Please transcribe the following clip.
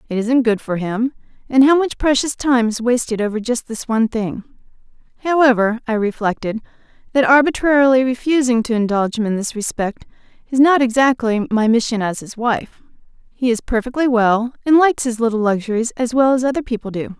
It isn't good for him. And how much precious time is wasted over just this one thing? However, I reflected that arbitrarily refusing to indulge him in this respect is not exactly my mission as his wife. He is perfectly well and likes his little luxuries as well as other people do.